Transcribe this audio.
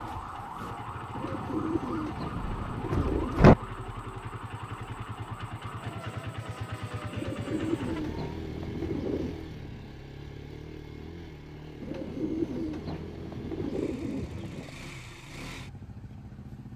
(no speech)